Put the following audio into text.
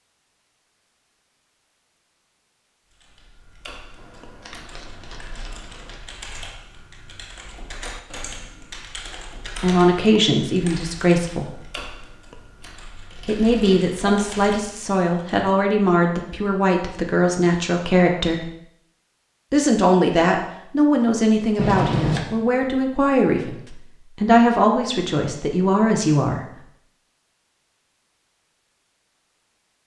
And on occasions even disgraceful. It may be that some slightest soil had already marred the pure white of the girl's natural character. It isn't only that, no one knows anything about him, or where to inquire even, and I have always rejoiced that you are as you are.